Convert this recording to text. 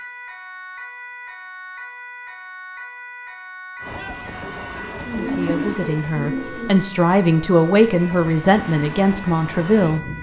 Cynthia visiting her and striving to awaken her resentment against Montraville.